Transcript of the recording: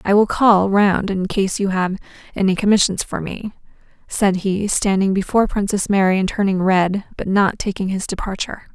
I will call round in case you have any commissions for me," said he, standing before Princess Mary and turning red, but not taking his departure.